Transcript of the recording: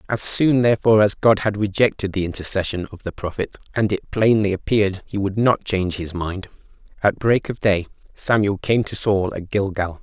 As soon therefore as God had rejected the intercession of the prophet, and it plainly appeared he would not change his mind, at break of day Samuel came to Saul at Gilgal.